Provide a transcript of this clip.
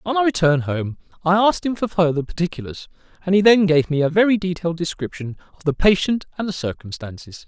On our return home, I asked him for further particulars, and he then gave me a very detailed description of the patient and the circumstances.